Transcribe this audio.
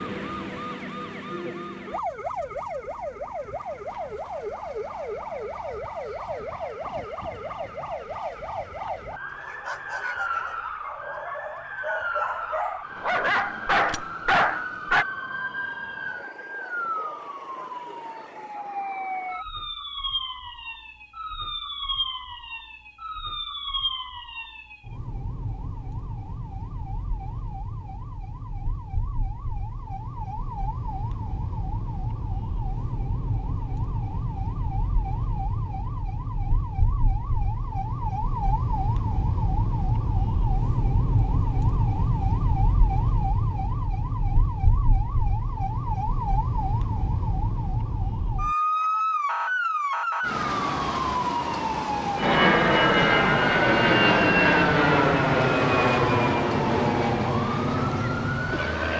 (no speech)